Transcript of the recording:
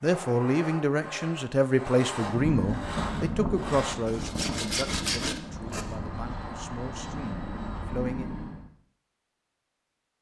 Therefore, leaving directions at every place for Grimaud, they took a crossroads and conducted them by the bank of a small stream flowing in.